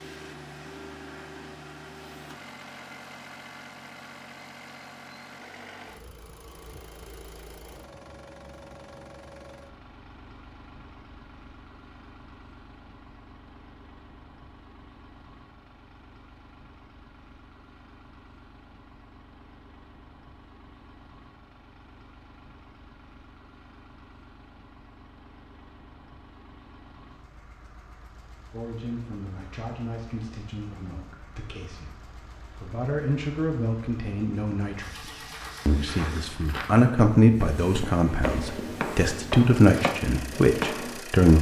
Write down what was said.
Origin from the nitrogenized constituent of milk, the casein. The butter and sugar of milk contain no nitrogen. Receive this food unaccompanied by those compounds destitute of nitrogen, which, during the